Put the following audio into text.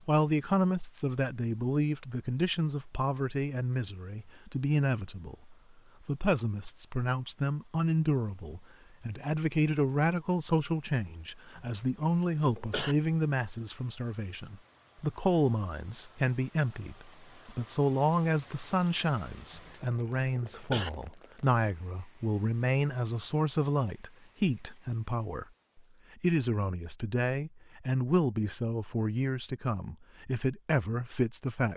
while the economists of that day believed the conditions of poverty and misery to be inevitable, the pessimists pronounced them unendurable, and advocated a radical social change as the only hope of saving the masses from starvation. The coal mines can be emptied, but so long as the sun shines and the rains fall, Niagara will remain as a source of light, heat, and power. It is erroneous today, and will be so for years to come, if it ever fits the facts.